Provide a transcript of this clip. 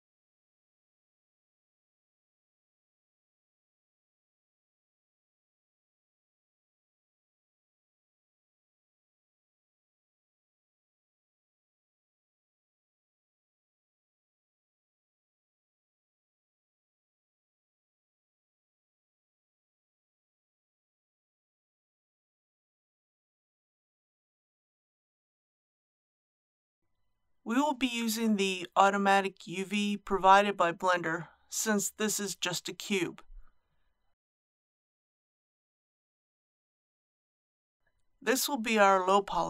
We will be using the automatic UV provided by Blender, since this is just a cube. This will be our low poly